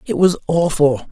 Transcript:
It was awful.